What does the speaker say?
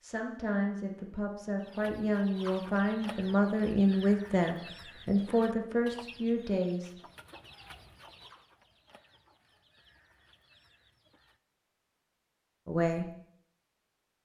Sometimes, if the pups are quite young, you will find the mother in with them, and for the first few days, away.